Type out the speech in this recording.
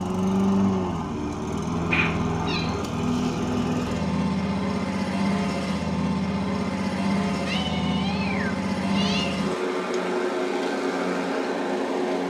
(no speech)